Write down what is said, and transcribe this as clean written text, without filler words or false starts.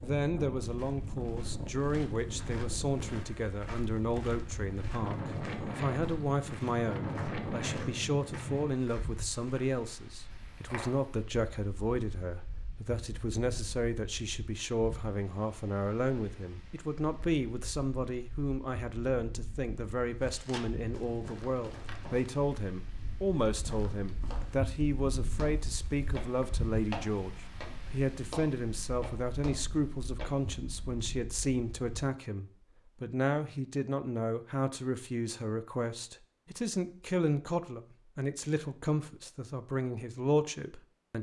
Then there was a long pause, during which they were sauntering together under an old oak tree in the park. If I had a wife of my own, I should be sure to fall in love with somebody else's. It was not that Jack had avoided her, but that it was necessary that she should be sure of having half an hour alone with him. It would not be with somebody whom I had learned to think the very best woman in all the world. They told him, almost told him, that he was afraid to speak of love to Lady George. He had defended himself without any scruples of conscience when she had seemed to attack him, but now he did not know how to refuse her request. It isn't Killancodlem and its little comforts that are bringing his lordship, and